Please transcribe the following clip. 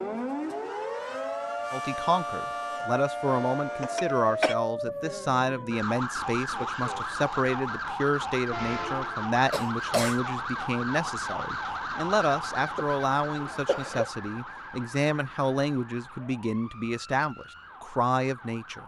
Conquered. Let us for a moment consider ourselves at this side of the immense space which must have separated the pure state of nature from that in which languages became necessary, and let us, after allowing such necessity, examine how languages could begin to be established. Cry of nature.